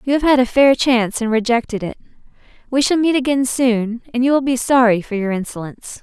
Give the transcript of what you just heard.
You have had a fair chance and rejected it. We shall meet again soon, and you will be sorry for your insolence.